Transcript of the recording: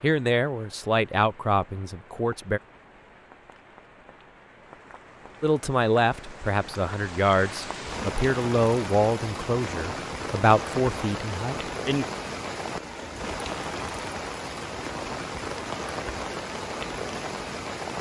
Here and there were slight outcroppings of quartz barrels. A little to my left, perhaps 100 yards, appeared a low, walled enclosure, about 4 feet in height.